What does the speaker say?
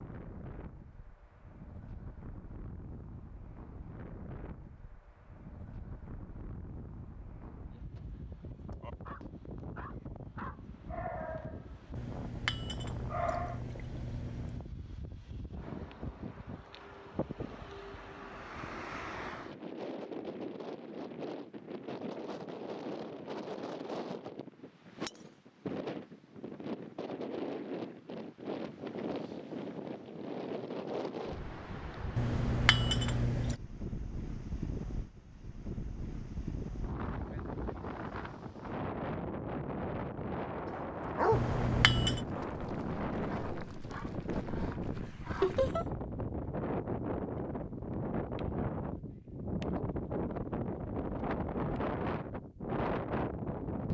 (no speech)